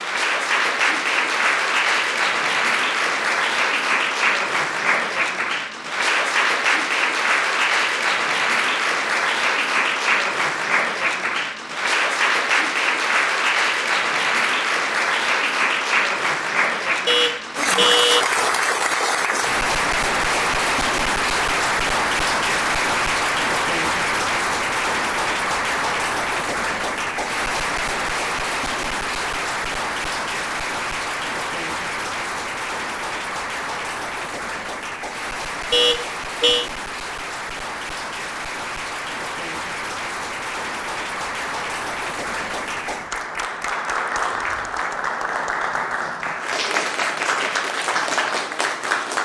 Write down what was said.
(no speech)